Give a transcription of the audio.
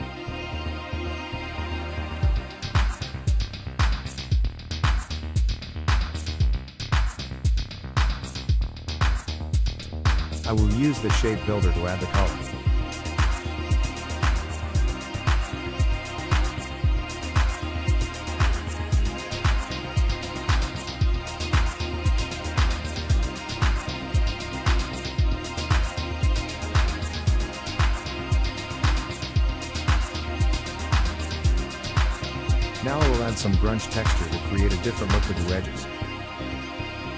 I will use the shape builder to add the color. Now I will add some grunge texture to create a different look to the edges.